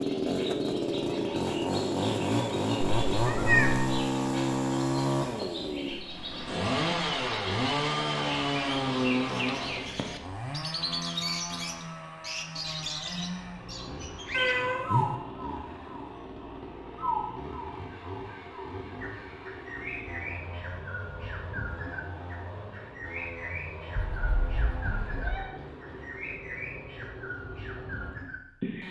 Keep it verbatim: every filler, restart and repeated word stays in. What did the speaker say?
(no speech)